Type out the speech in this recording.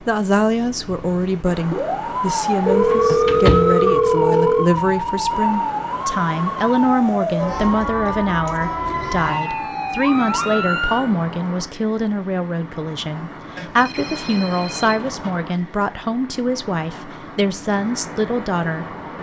The azaleas were already budding, the ceanothus getting ready its lilac livery for spring. Time, Eleanor Morgan, the mother of an hour, died. 3 months later, Paul Morgan was killed in a railroad collision. After the funeral, Cyrus Morgan brought home to his wife their son's little daughter,